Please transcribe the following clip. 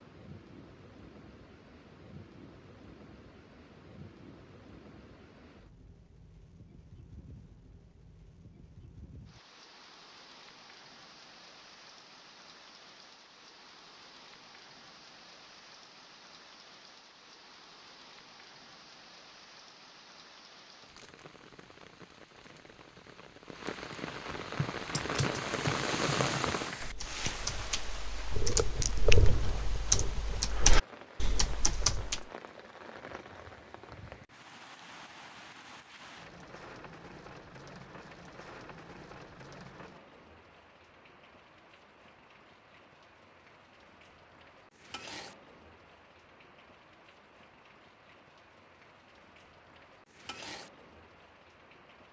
(no speech)